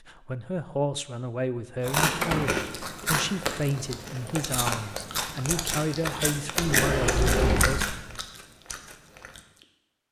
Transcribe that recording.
when her horse ran away with her in the carriage, and she fainted in his arms, and he carried her home 3 miles.